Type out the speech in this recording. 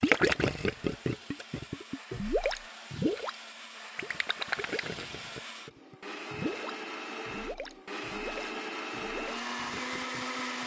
(no speech)